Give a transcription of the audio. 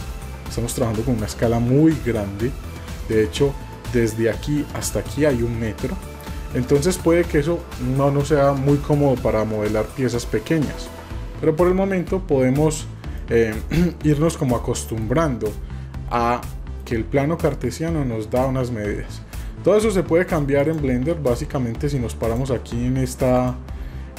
Estamos trabajando con una escala muy grande. De hecho, desde aquí hasta aquí hay 1 metro. Entonces puede que eso no sea muy cómodo para modelar piezas pequeñas. Pero por el momento podemos irnos como acostumbrando a que el plano cartesiano nos da unas medidas. Todo eso se puede cambiar en Blender. Básicamente, si nos paramos aquí en esta